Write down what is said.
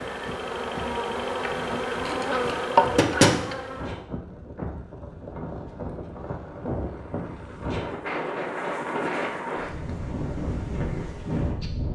(no speech)